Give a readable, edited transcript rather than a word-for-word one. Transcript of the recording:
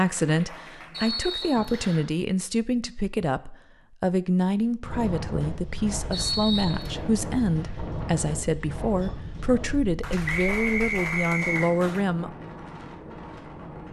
accident, I took the opportunity, in stooping to pick it up, of igniting privately the piece of slow match, whose end, as I said before, protruded a very little beyond the lower rim